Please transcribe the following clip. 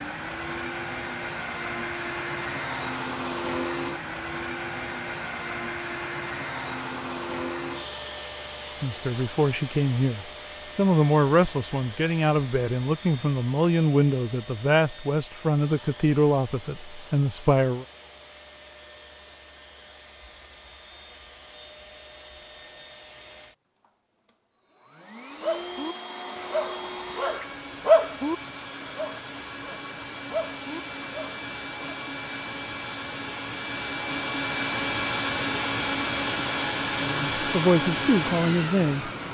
Her before she came here. Some of the more restless ones getting out of bed and looking from the mullioned windows at the vast west front of the cathedral opposite, and the spire. The voice of Sue calling his name.